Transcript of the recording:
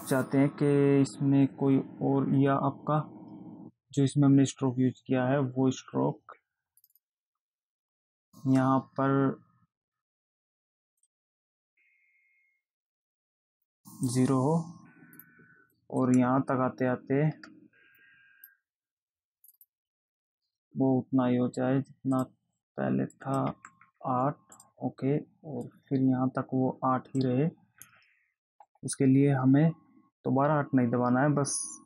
चाहते हैं कि इसमें कोई और, या आपका जो इसमें हमने स्ट्रोक यूज किया है वो स्ट्रोक यहाँ पर 0 हो और यहाँ तक आते आते वो उतना ही हो जाए जितना पहले था 8। ओके, और फिर यहाँ तक वो 8 ही रहे। उसके लिए हमें दोबारा 8 नहीं दबाना है, बस